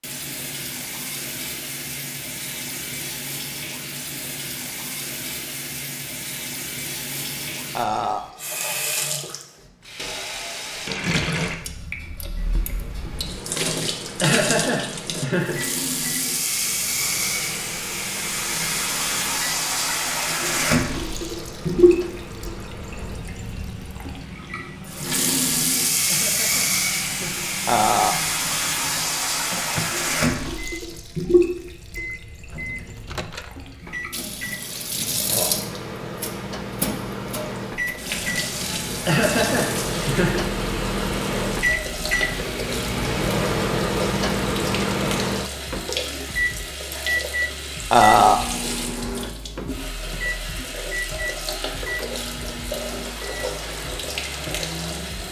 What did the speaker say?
(no speech)